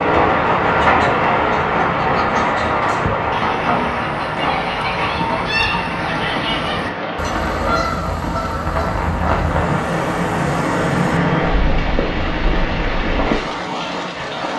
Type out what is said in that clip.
(no speech)